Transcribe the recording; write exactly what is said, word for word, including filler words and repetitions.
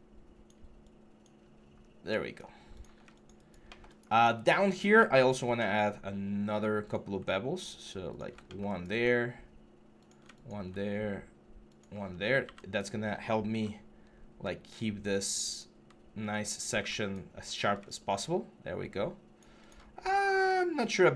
There we go. Uh, down here, I also want to add another couple of bevels. So like one there, one there, one there. That's going to help me like keep this nice section as sharp as possible. There we go. I'm not sure